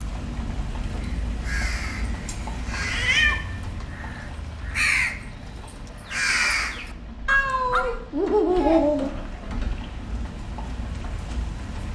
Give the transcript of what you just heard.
(no speech)